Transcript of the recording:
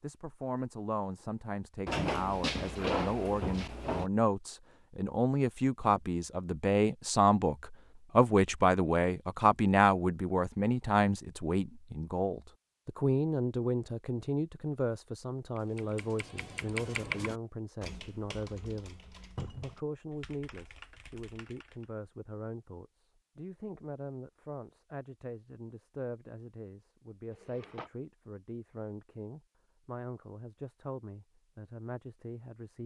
This performance alone sometimes takes an hour, as there are no organ or notes and only a few copies of the Bay Psalm Book, of which, by the way, a copy now would be worth many times its weight in gold. The Queen and De Winter continued to converse for some time in low voices, in order that the young princess should not overhear them. But precaution was needless. She was in deep converse with her own thoughts. Do you think, madame, that France, agitated and disturbed as it is, would be a safe retreat for a dethroned king? My uncle has just told me that Her Majesty had received